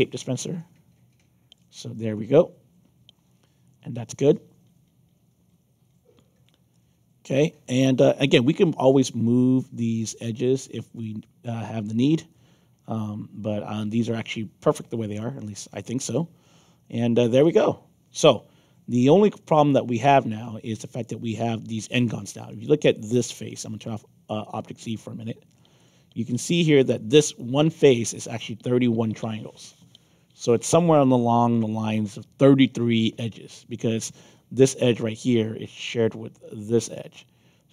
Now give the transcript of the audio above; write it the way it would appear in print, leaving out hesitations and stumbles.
tape dispenser. So there we go. And that's good. Okay, and again, we can always move these edges if we have the need. But these are actually perfect the way they are, at least I think so. And there we go. So the only problem that we have now is the fact that we have these n-gons down. If you look at this face, I'm going to turn off Object-C for a minute. You can see here that this one face is actually 31 triangles. So it's somewhere along the lines of 33 edges, because this edge right here is shared with this edge.